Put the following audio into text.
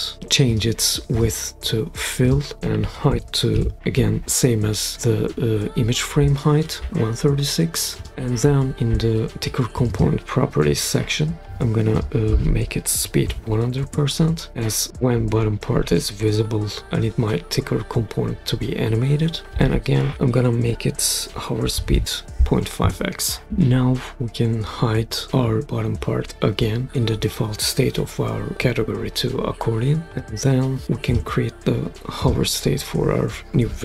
change its width to fill and height to, again, same as the image frame height, 136. And then in the ticker component properties section, I'm gonna make its speed 100%, as when bottom part is visible, I need my ticker component to be animated. And again, I'm gonna make its hover speed 0.5x. Now we can hide our bottom part again in the default state of our category to accordion, and then we can create the hover state for our new